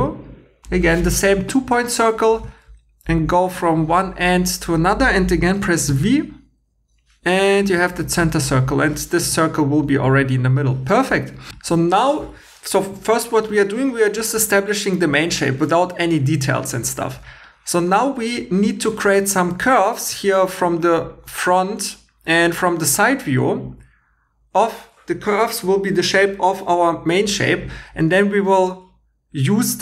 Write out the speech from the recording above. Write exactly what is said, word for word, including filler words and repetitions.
again the same two point circle and go from one end to another, and again press V and you have the center circle, and this circle will be already in the middle. Perfect. So now, so first what we are doing, we are just establishing the main shape without any details and stuff. So now we need to create some curves here from the front and from the side view of the curves will be the shape of our main shape, and then we will use